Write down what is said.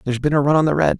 There's been a run on the red.